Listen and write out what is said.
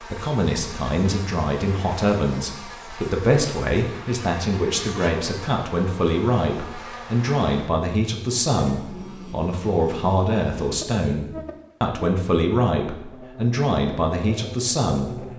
The commonest kinds are dried in hot ovens, but the best way is that in which the grapes are cut when fully ripe and dried by the heat of the sun on a floor of hard earth or stone. Cut when fully ripe and dried by the heat of the sun